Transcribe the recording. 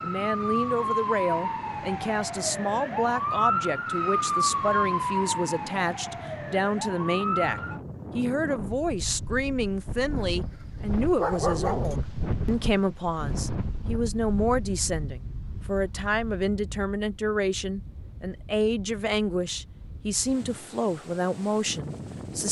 A man leaned over the rail and cast a small black object to which the sputtering fuse was attached down to the main deck. He heard a voice screaming thinly and knew it was his own. Then came a pause. He was no more descending. For a time of indeterminate duration, an age of anguish, he seemed to float without motion,